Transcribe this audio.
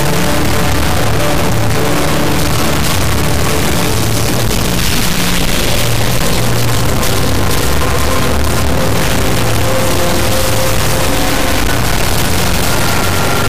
(no speech)